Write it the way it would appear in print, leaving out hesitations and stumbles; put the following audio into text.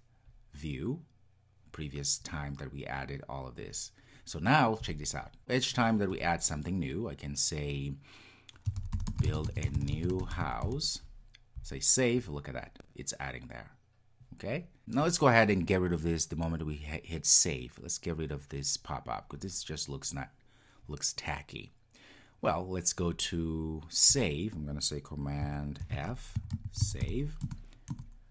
view, previous time that we added all of this. So now check this out. Each time that we add something new, I can say build a new house, say save, look at that, it's adding there. Okay, now let's go ahead and get rid of this the moment we hit save. Let's get rid of this pop-up because this just looks tacky. Well, let's go to save. I'm going to say Command F, save.